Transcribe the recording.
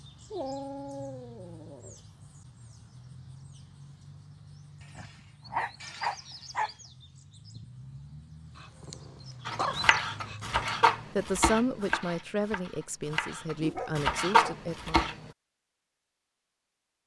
That the sum which my travelling expenses had left unexhausted at home